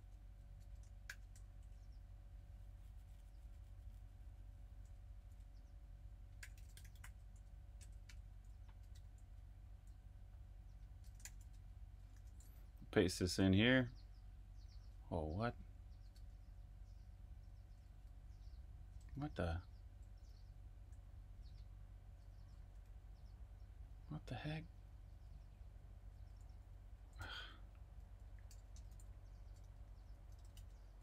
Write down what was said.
Paste this in here. Oh, what? What the heck?